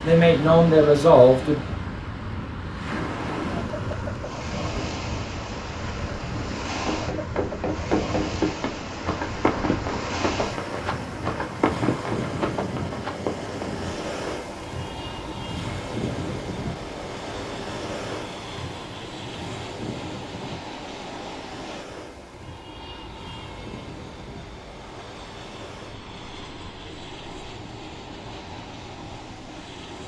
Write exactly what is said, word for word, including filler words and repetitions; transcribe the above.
They made known their resolve to